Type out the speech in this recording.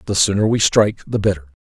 The sooner we strike, the better.